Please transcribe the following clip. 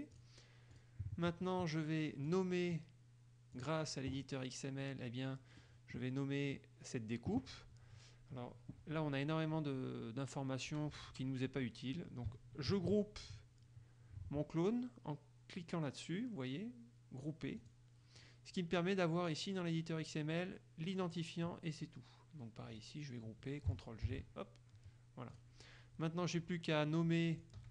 Maintenant, je vais nommer, grâce à l'éditeur XML, eh bien, je vais nommer cette découpe. Alors là, on a énormément d'informations qui ne nous est pas utile. Donc, je groupe mon clone en cliquant là-dessus, vous voyez, grouper. Ce qui me permet d'avoir ici dans l'éditeur XML l'identifiant et c'est tout. Donc pareil ici, je vais grouper, CTRL-G, hop, voilà. Maintenant, je n'ai plus qu'à nommer